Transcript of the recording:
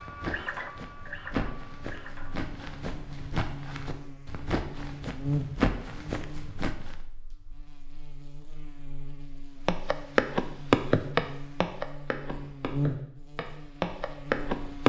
(no speech)